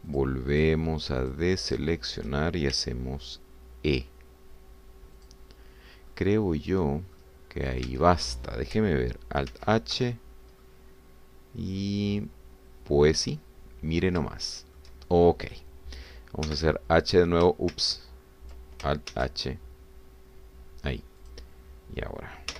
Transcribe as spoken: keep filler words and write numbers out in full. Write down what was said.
volvemos a deseleccionar y hacemos E. Creo yo que ahí basta. Déjeme ver. Alt H. Y pues sí. Mire nomás. Ok. Vamos a hacer H de nuevo. Ups. Alt H. Ahí. Y ahora.